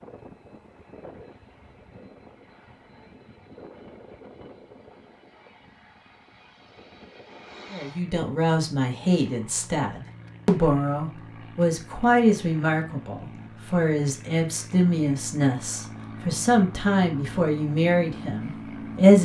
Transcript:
You don't rouse my hate instead. Marlborough was quite as remarkable for his abstemiousness for some time before you married him as